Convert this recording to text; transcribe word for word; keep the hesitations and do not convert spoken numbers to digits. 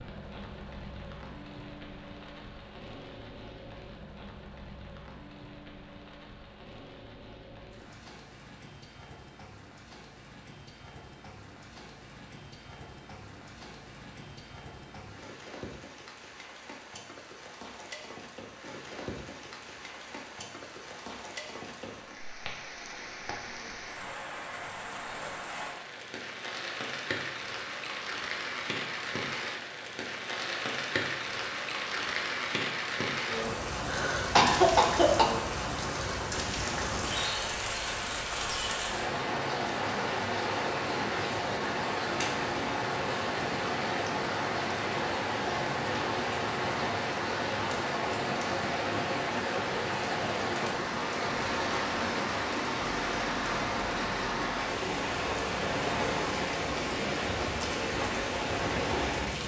(no speech)